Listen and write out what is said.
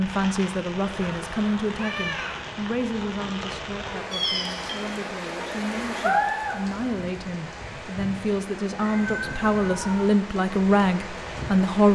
and fancies that a ruffian is coming to attack him, and raises his arm to strike that ruffian a terrible blow which he knows should annihilate him, but then feels that his arm drops powerless and limp like a rag, and the horror